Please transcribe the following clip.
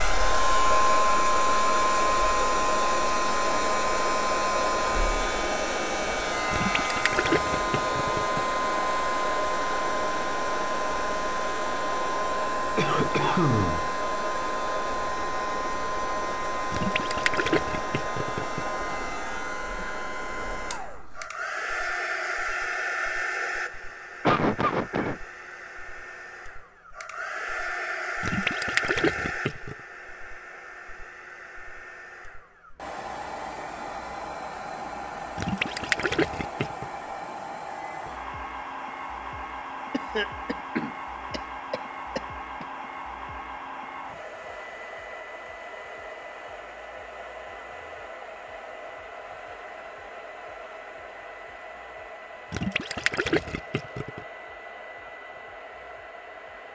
(no speech)